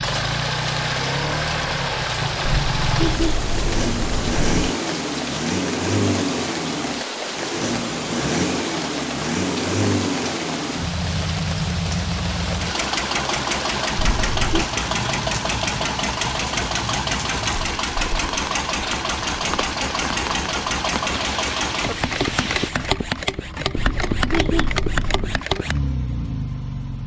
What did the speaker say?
(no speech)